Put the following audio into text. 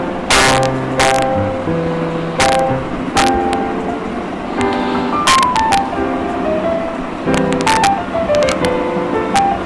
(no speech)